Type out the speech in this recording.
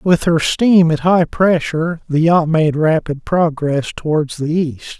With her steam at high pressure, the yacht made rapid progress towards the east.